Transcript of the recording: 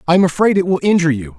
I'm afraid it will injure you.